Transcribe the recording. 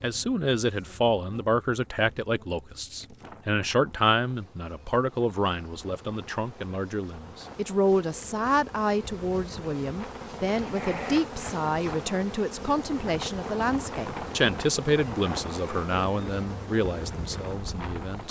As soon as it had fallen the barkers attacked it like locusts, and in a short time not a particle of rind was left on the trunk and larger limbs. It rolled a sad eye towards William, then with a deep sigh returned to its contemplation of the landscape. Much anticipated glimpses of her now and then realized themselves in the event.